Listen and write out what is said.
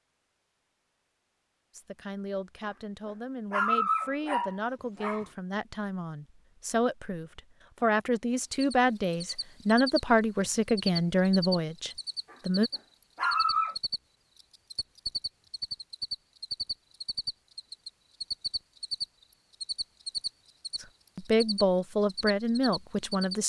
the kindly old captain told them, and were made free of the nautical guild from that time on. So it proved, for after these 2 bad days, none of the party were sick again during the voyage. The moon big bowl full of bread and milk which one of the